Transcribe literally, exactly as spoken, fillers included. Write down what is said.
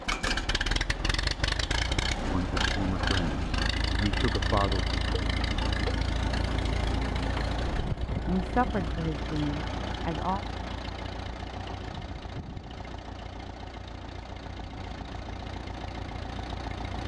One of his former friends. He took a father. He suffered for his dream, as all.